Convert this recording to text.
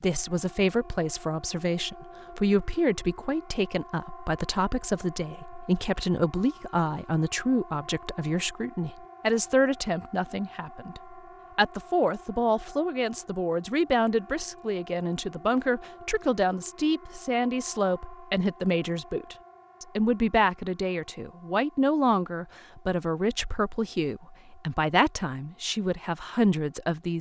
This was a favorite place for observation, for you appeared to be quite taken up by the topics of the day and kept an oblique eye on the true object of your scrutiny. At his third attempt, nothing happened. At the fourth, the ball flew against the boards, rebounded briskly again into the bunker, trickled down the steep, sandy slope, and hit the Major's boot, and would be back in a day or two, white no longer, but of a rich purple hue, and by that time she would have hundreds of these